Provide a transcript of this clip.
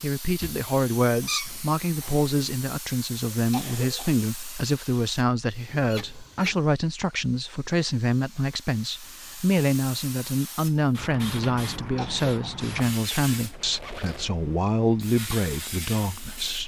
He repeated the horrid words, marking the pauses in the utterances of them with his finger, as if they were sounds that he heard. I shall write instructions for tracing them at my expense, merely announcing that an unknown friend desires to be of service to the General's family. That so wildly break the darkness.